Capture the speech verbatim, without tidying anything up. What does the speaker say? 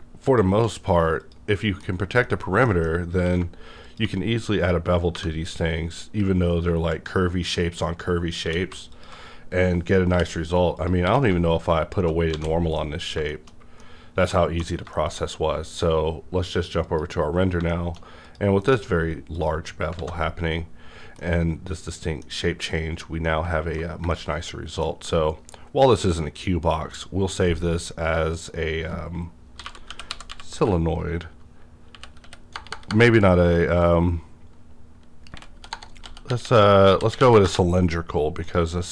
for the most part, if you can protect the perimeter, then you can easily add a bevel to these things, even though they're like curvy shapes on curvy shapes, and get a nice result. I mean, I don't even know if I put a weighted normal on this shape. That's how easy the process was. So let's just jump over to our render now. And with this very large bevel happening and this distinct shape change, we now have a uh, much nicer result. So while this isn't a cue box, we'll save this as a um, solenoid. Maybe not a, um, let's, uh, let's go with a cylindrical, because a